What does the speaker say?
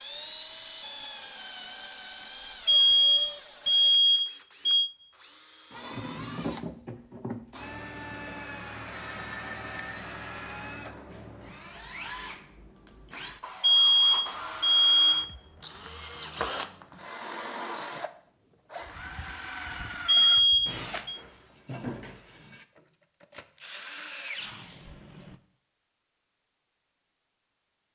(no speech)